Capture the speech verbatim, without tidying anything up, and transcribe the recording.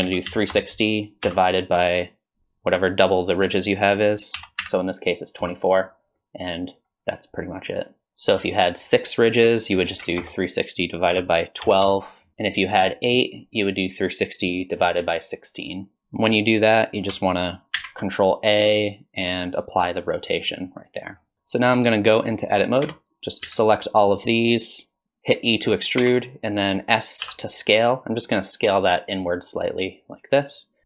I'm going to do three sixty divided by whatever double the ridges you have is. So in this case, it's twenty-four, and that's pretty much it. So if you had six ridges, you would just do three sixty divided by twelve. And if you had eight, you would do three sixty divided by sixteen. When you do that, you just want to Control A and apply the rotation right there. So now I'm going to go into edit mode, just select all of these, hit E to extrude, and then S to scale. I'm just going to scale that inward slightly like this.